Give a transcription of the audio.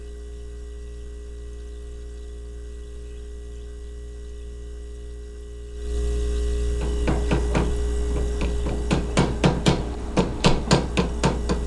(no speech)